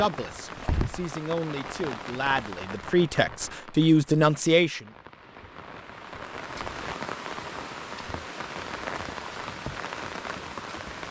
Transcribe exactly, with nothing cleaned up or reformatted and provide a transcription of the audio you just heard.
Douglas, seizing only too gladly the pretext to use denunciation.